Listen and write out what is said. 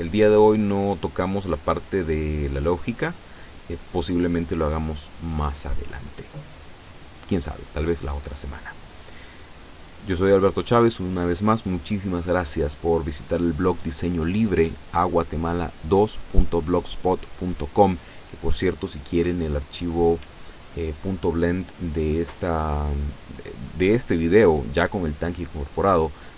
El día de hoy no tocamos la parte de la lógica, posiblemente lo hagamos más adelante. Quién sabe, tal vez la otra semana. Yo soy Alberto Chávez, una vez más, muchísimas gracias por visitar el blog Diseño Libre a guatemala2.blogspot.com, que por cierto, si quieren el archivo .blend de este video ya con el tanque incorporado,